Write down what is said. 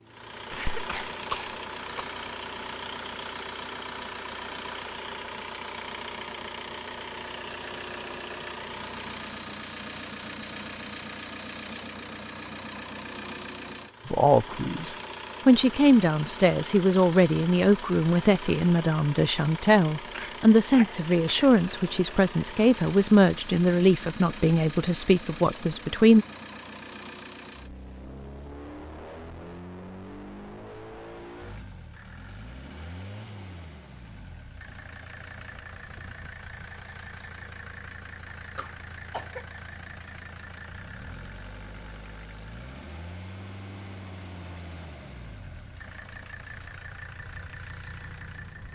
All, please. When she came downstairs he was already in the oak room with Effie and Madame de Chantelle, and the sense of reassurance which his presence gave her was merged in the relief of not being able to speak of what was between them.